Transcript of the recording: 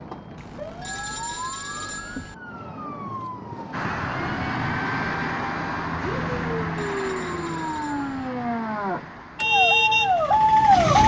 (no speech)